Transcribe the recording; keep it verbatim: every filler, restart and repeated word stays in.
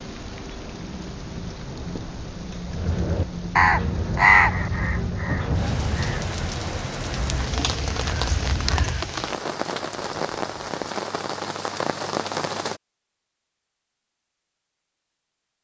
(no speech)